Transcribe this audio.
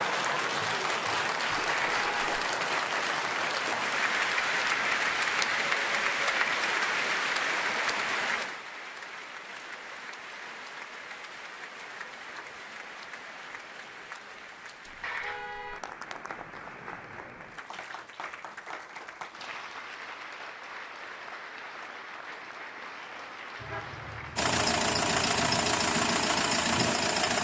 (no speech)